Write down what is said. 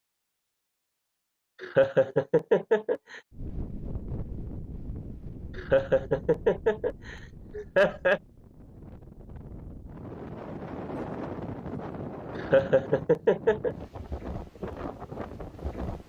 (no speech)